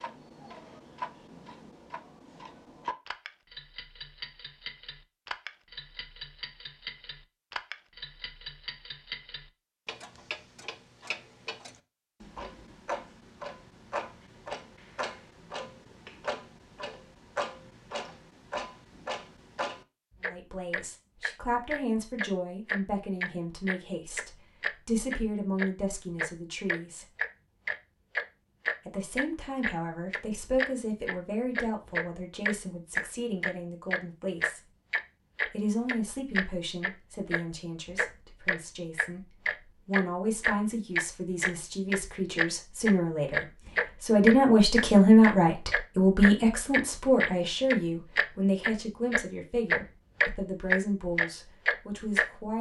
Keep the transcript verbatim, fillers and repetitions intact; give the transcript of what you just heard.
Blaze. She clapped her hands for joy and, beckoning him to make haste, disappeared among the duskiness of the trees. At the same time, however, they spoke as if it were very doubtful whether Jason would succeed in getting the golden fleece. "It is only a sleeping potion," said the enchantress to Prince Jason. "One always finds a use for these mischievous creatures sooner or later, so I did not wish to kill him outright. It will be excellent sport, I assure you, when they catch a glimpse of your figure," of the brazen bulls, which was quite